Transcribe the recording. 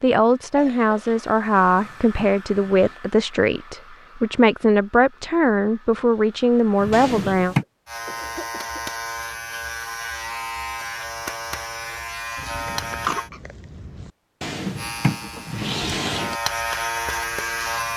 The old stone houses are high compared to the width of the street, which makes an abrupt turn before reaching the more level ground.